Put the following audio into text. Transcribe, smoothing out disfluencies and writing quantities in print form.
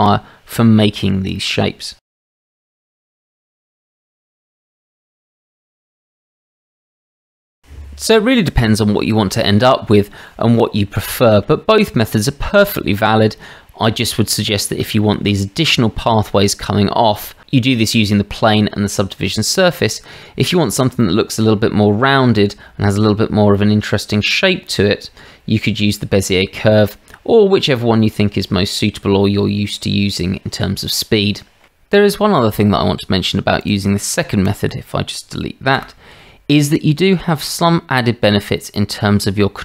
for making these shapes. So it really depends on what you want to end up with and what you prefer, but both methods are perfectly valid. I just would suggest that if you want these additional pathways coming off, you do this using the plane and the subdivision surface. If you want something that looks a little bit more rounded and has a little bit more of an interesting shape to it, you could use the Bezier curve, or whichever one you think is most suitable or you're used to using in terms of speed. There is one other thing that I want to mention about using the second method, if I just delete that, is that you do have some added benefits in terms of your